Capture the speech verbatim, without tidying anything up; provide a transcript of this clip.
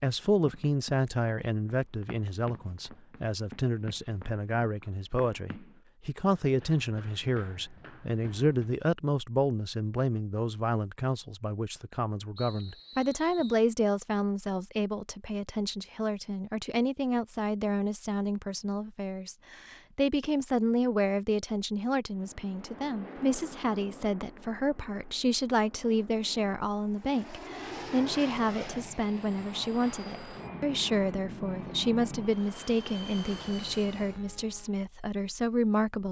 As full of keen satire and invective in his eloquence, as of tenderness and panegyric in his poetry, he caught the attention of his hearers, and exerted the utmost boldness in blaming those violent counsels by which the Commons were governed. By the time the Blaisdells found themselves able to pay attention to Hillerton or to anything outside their own astounding personal affairs, they became suddenly aware of the attention Hillerton was paying to them. Missus Hattie said that for her part she should like to leave their share all in the bank, then she'd have it to spend whenever she wanted it. Very sure, therefore, that she must have been mistaken in thinking she had heard Mister Smith utter so remarkable